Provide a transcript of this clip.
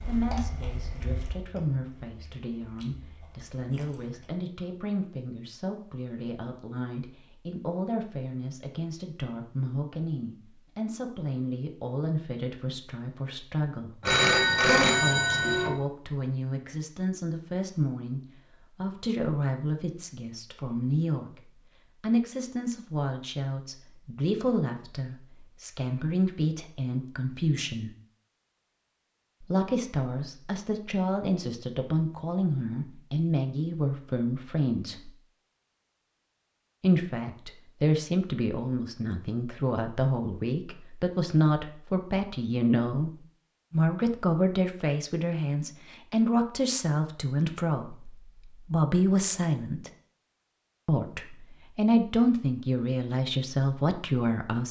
The man's gaze drifted from her face to the arm, the slender wrist, and the tapering fingers so clearly outlined in all their fairness against the dark mahogany, and so plainly all unfitted for strife or struggle. Old hopes awoke to a new existence on the first morning after the arrival of its guest from New York, an existence of wild shouts, gleeful laughter, scampering feet, and confusion. Lucky stars, as the child insisted upon calling her, and Maggie were firm friends. In fact, there seemed to be almost nothing throughout the whole week that was not "for Patty, you know." Margaret covered her face with her hands and rocked herself to and fro. Bobby was silent. "And I don't think you realize yourself what you are asking.